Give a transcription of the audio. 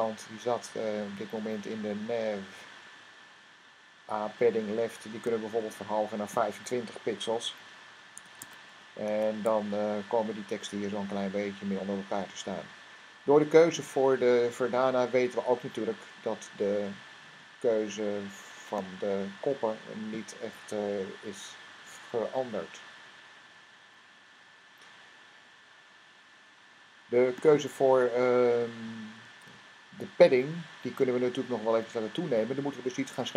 Die zat op dit moment in de NAV padding left. Die kunnen we bijvoorbeeld verhogen naar 25 pixels. En dan komen die teksten hier zo'n klein beetje meer onder elkaar te staan. Door de keuze voor de Verdana weten we ook natuurlijk dat de keuze van de koppen niet echt is veranderd. De keuze voor de padding, die kunnen we natuurlijk nog wel even laten toenemen. Dan moeten we dus iets gaan schrijven.